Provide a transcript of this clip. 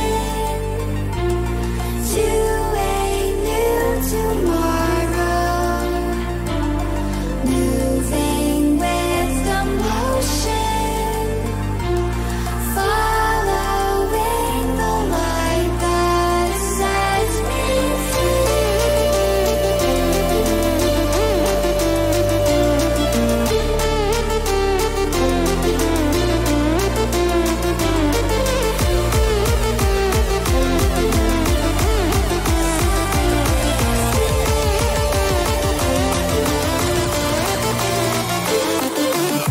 (no speech)